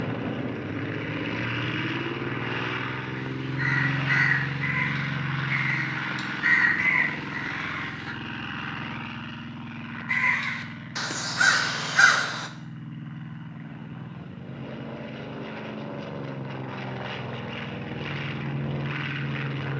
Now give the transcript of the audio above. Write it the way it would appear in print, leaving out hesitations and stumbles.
(no speech)